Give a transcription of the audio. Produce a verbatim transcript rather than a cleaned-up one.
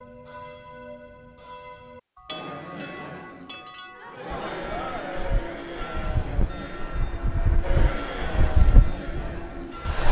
(no speech)